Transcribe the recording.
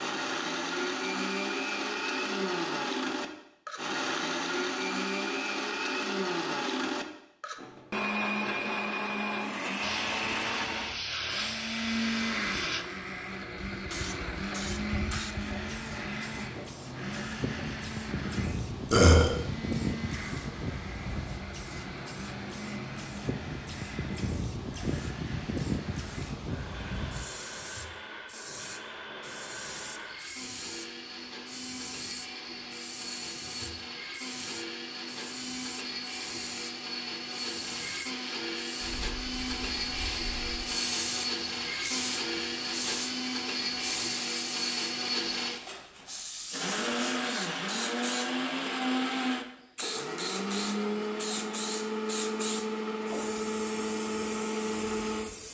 (no speech)